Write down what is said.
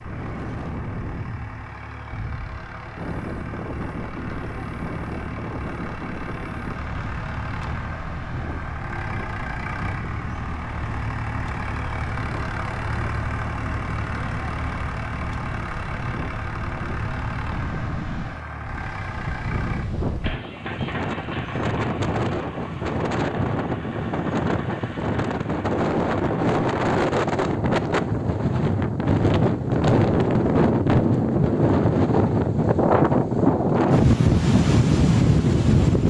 (no speech)